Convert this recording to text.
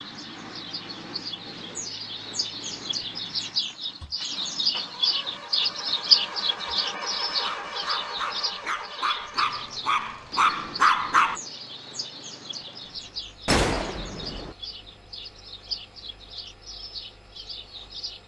(no speech)